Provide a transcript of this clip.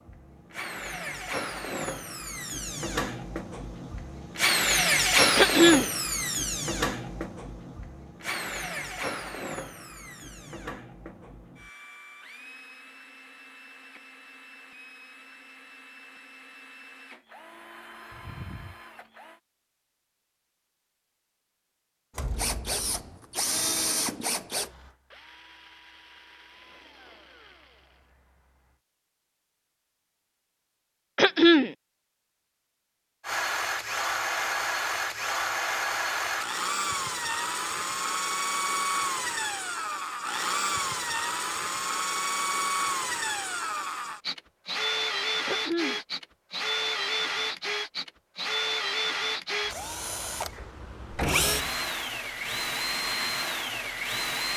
(no speech)